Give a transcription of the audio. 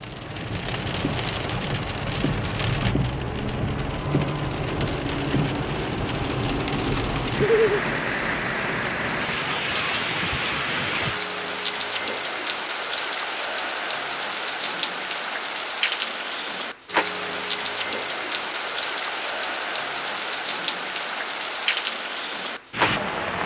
(no speech)